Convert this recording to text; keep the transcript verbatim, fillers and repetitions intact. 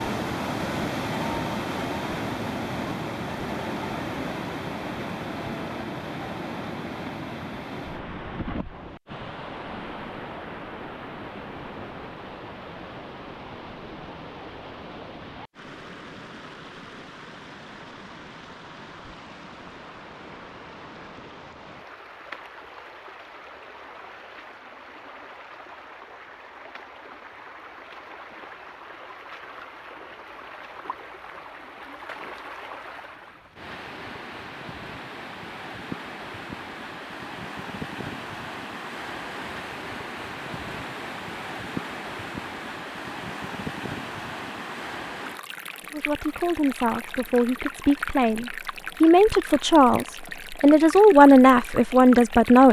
What he called himself before he could speak plain. He meant it for Charles, and it is all well enough if one does but know